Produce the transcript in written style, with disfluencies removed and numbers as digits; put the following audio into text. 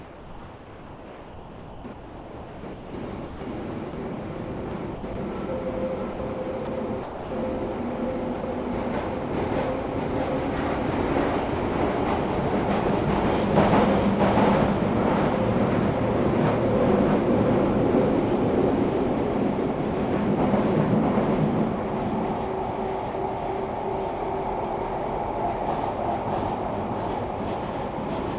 (no speech)